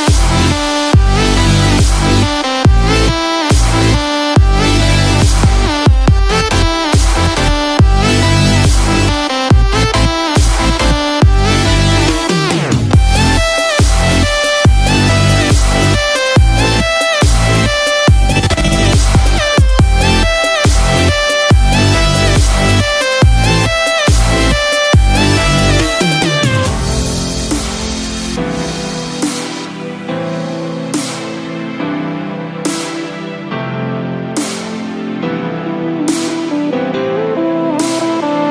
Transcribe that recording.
(no speech)